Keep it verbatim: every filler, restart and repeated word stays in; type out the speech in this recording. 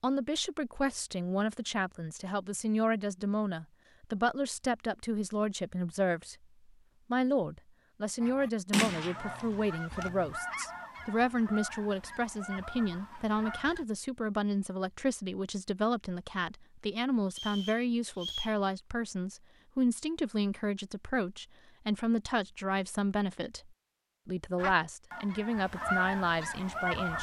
On the bishop requesting one of the chaplains to help the Signora Desdemona, the butler stepped up to his lordship and observed, "My lord, La Signora Desdemona would prefer waiting for the roasts. The Reverend Mister Wood expresses an opinion that on account of the superabundance of electricity which is developed in the cat, the animal is found very useful to paralyzed persons, who instinctively encourage its approach, and from the touch derive some benefit." Lead to the last, and giving up its nine lives inch by inch,